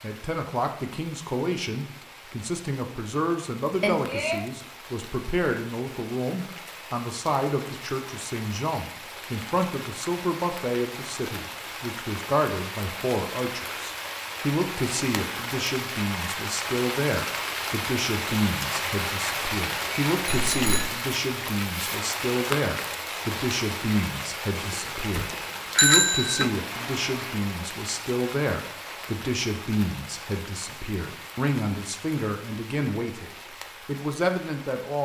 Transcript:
At 10 o'clock, the King's Collation, consisting of preserves and other delicacies, was prepared in the little room on the side of the Church of St. Jean, in front of the silver buffet of the city, which was guarded by 4 archers. He looked to see if the dish of beans was still there. The dish of beans had disappeared. He looked to see if the dish of beans was still there. The dish of beans had disappeared. He looked to see if the dish of beans was still there. The dish of beans had disappeared. Ring on his finger and again waited. It was evident that all